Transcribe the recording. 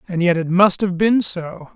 and yet it must have been so.